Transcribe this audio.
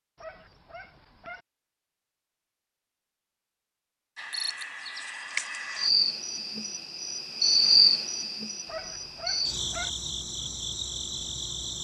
(no speech)